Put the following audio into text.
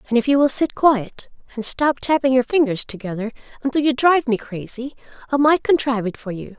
And if you will sit quiet and stop tapping your fingers together until you drive me crazy, I might contrive it for you.